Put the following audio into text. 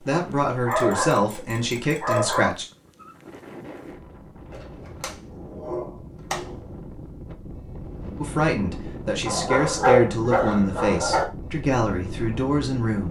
That brought her to herself, and she kicked and scratched. So frightened that she scarce dared to look one in the face. Gallery through doors and rooms.